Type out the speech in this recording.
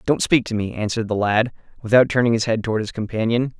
"Don't speak to me," answered the lad, without turning his head toward his companion.